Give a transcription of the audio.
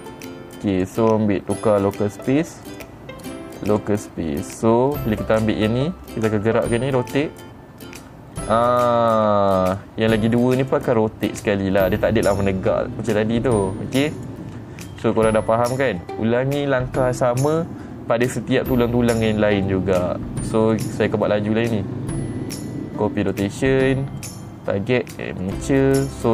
Okay, so ambil tukar local space. So bila kita ambil yang ni, kita akan gerakkan ni, rotate. Yang lagi dua ni pun akan rotate sekali lah. Dia tak ada lah menegak macam tadi tu. Okay, so korang dah faham kan? Ulangi langkah sama pada setiap tulang-tulang yang lain juga. So saya akan buat laju lah ni. Copy rotation, target, amateur. So